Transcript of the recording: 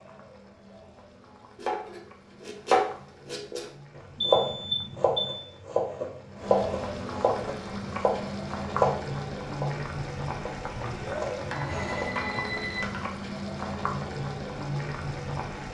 (no speech)